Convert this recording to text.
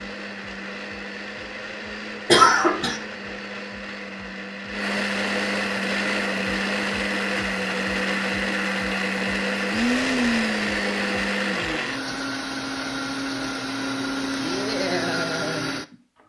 (no speech)